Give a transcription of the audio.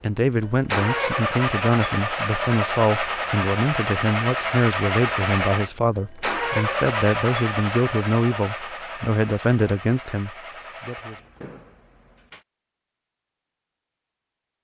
And David went thence, and came to Jonathan, the son of Saul, and lamented to him what snares were laid for him by his father, and said that though he had been guilty of no evil, nor had offended against him, yet he was